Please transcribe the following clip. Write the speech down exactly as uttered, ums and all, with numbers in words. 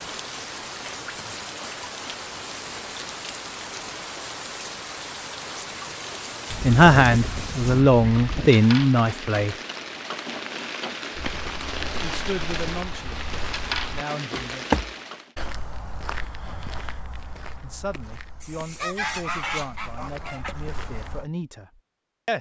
In her hand was a long, thin knife blade. He stood with a nonchalance, lounging there. And suddenly, beyond all thought of Grantline, there came to me a fear for Anita. Yes,